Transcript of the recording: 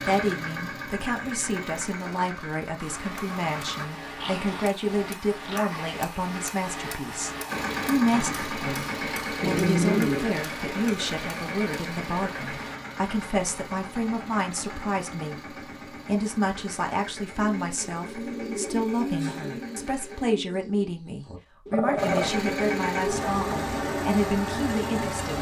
That evening, the Count received us in the library of his country mansion and congratulated Dick warmly upon his masterpiece. "You mastered him, and it is only fair that you should have a word in the bargain." I confess that my frame of mind surprised me, inasmuch as I actually found myself still loving her. She expressed pleasure at meeting me, remarking that she had read my last novel and had been keenly interested